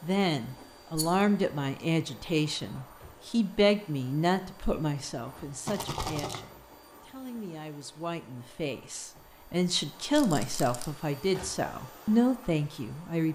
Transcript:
Then, alarmed at my agitation, he begged me not to put myself in such a passion, telling me I was white in the face and should kill myself if I did so. "No, thank you," I